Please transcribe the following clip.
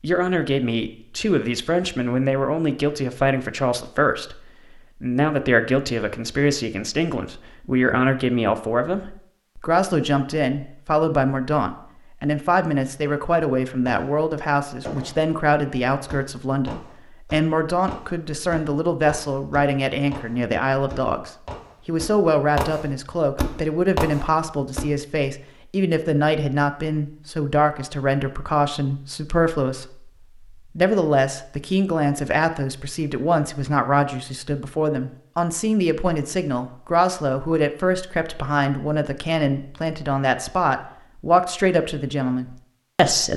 Your Honor gave me 2 of these Frenchmen when they were only guilty of fighting for Charles I. Now that they are guilty of a conspiracy against England, will Your Honor give me all 4 of them?" Groslow jumped in, followed by Mordaunt, and in 5 minutes they were quite away from that world of houses which then crowded the outskirts of London, and Mordaunt could discern the little vessel riding at anchor near the Isle of Dogs. He was so well wrapped up in his cloak that it would have been impossible to see his face, even if the night had not been so dark as to render precaution superfluous. Nevertheless, the keen glance of Athos perceived at once it was not Rogers who stood before them. On seeing the appointed signal, Groslow, who had at first crept behind one of the cannon planted on that spot, walked straight up to the gentleman. "Yes," said